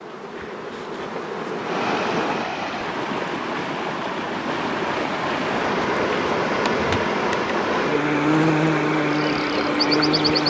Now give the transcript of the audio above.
(no speech)